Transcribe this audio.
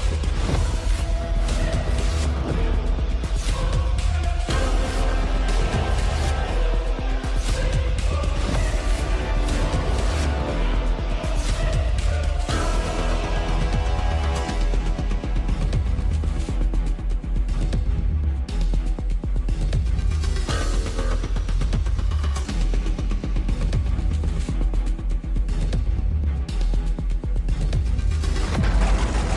(no speech)